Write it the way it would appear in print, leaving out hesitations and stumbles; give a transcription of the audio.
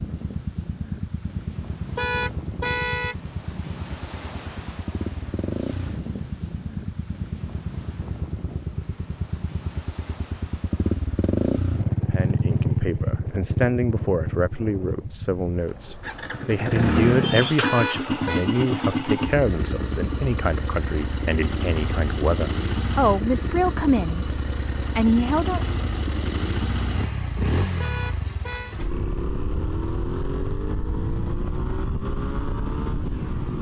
Pen, ink, and paper, and standing before it rapidly wrote several notes. They had endured every hardship, and they knew how to take care of themselves in any kind of country and in any kind of weather. Oh, Miss Brill, come in. And he held up...